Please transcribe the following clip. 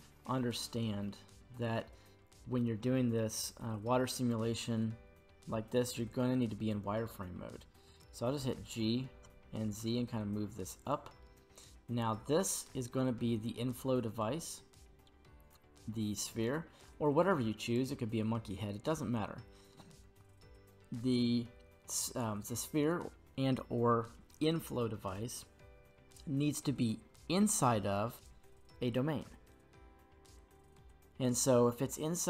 understand that when you're doing this water simulation like this, you're going to need to be in wireframe mode. So I'll just hit G and Z and kind of move this up. Now this is going to be the inflow device, the sphere, or whatever you choose. It could be a monkey head, it doesn't matter. The sphere and or inflow device needs to be inside of a domain. And so if it's inside